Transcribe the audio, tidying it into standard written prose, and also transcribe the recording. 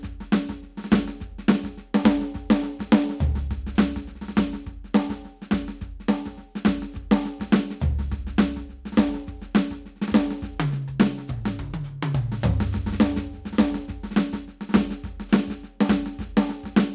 (no speech)